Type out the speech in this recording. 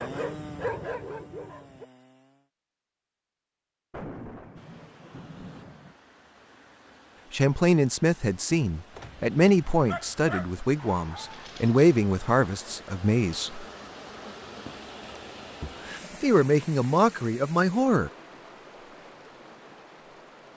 Champlain and Smith had seen, at many points studded with wigwams and waving with harvests of maize. They were making a mockery of my horror.